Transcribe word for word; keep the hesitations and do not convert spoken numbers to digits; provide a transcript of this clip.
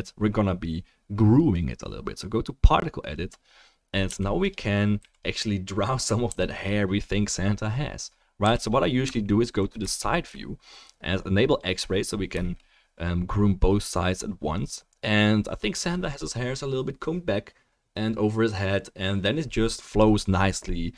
we're gonna be grooving it a little bit. So go to particle edit, and now we can actually draw some of that hair we think Santa has, right? So what I usually do is go to the side view and enable X-ray so we can um, groom both sides at once. And I think Santa has his hairs a little bit combed back and over his head, and then it just flows nicely